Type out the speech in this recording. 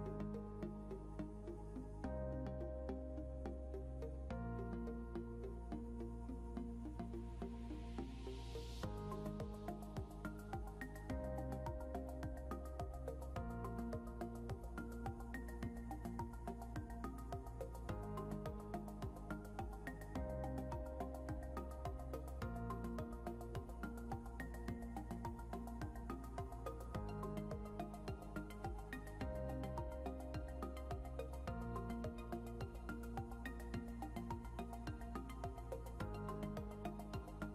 (no speech)